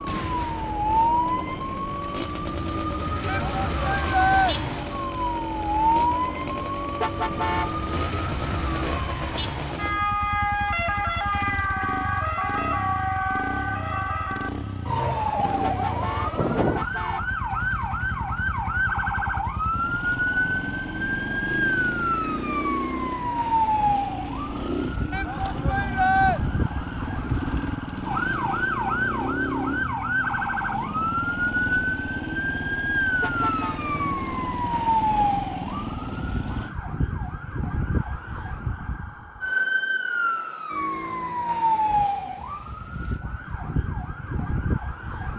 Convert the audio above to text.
(no speech)